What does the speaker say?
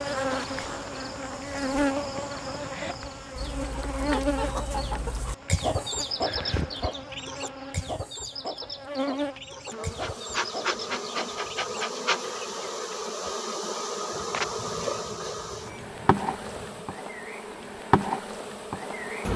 (no speech)